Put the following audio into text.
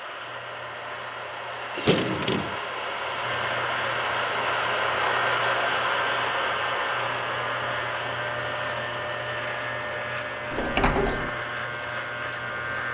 (no speech)